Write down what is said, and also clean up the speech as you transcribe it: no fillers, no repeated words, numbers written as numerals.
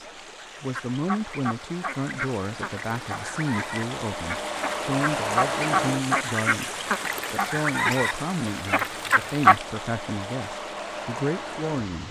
was the moment when the 2 front doors at the back of the scene flew open, showing the lovely Jean Darling, but showing more prominently the famous professional guest, the great Florian.